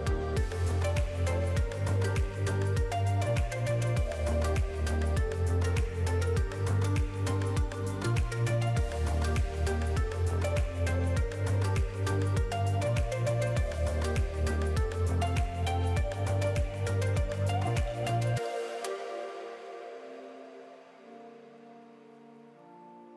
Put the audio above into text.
(no speech)